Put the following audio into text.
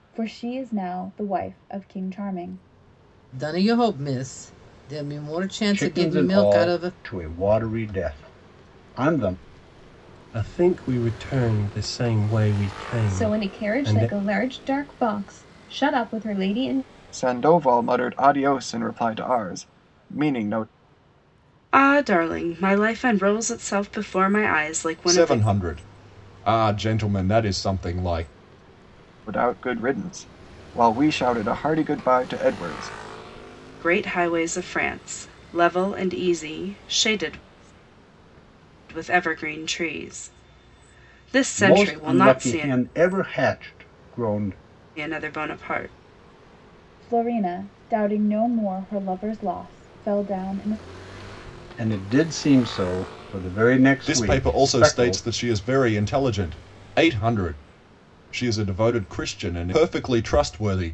for she is now the wife of King Charming. None of your hope, miss. There'll be more chance of getting milk out of it. To a watery death. I'm them. I think we returned the same way we came. So in a carriage like a large dark box, shut up with her lady in... Sandoval muttered adios in reply to ours, meaning no... Ah, darling, my life unrolls itself before my eyes like one 700. Ah, gentlemen, that is something like... Without good riddance, while we shouted a hearty goodbye to Edwards. Great highways of France, level and easy, shaded with evergreen trees. This century will not see hen ever hatched, groaned another Bonaparte. Florina, doubting no more her lover's loss, fell down in a... And it did seem so for the very next week. This paper also states that she is very intelligent. 800. She is a devoted Christian and perfectly trustworthy.